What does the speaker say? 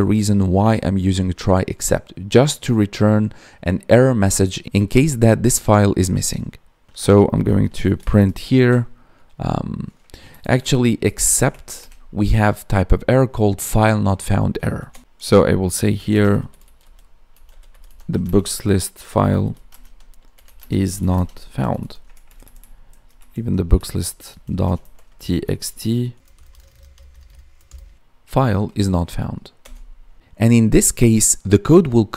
the reason why I'm using try except, just to return an error message in case that this file is missing. So I'm going to print here, actually except we have type of error called file not found error. So I will say here the books list file is not found. Even the books list.txt file is not found. And in this case, the code will